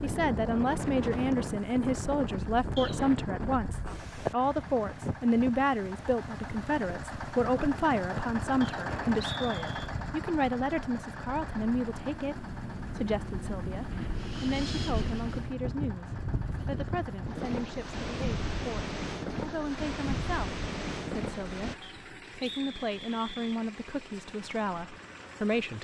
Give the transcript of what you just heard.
He said that unless Major Anderson and his soldiers left Fort Sumter at once, all the forts and the new batteries built by the Confederates would open fire upon Sumter and destroy it. "You can write a letter to Mrs. Carleton and we will take it," suggested Sylvia, and then she told him Uncle Peter's news, that the President was sending ships to the aid of the fort. "I'll go and thank her myself," said Sylvia, taking the plate and offering one of the cookies to Estralla. Information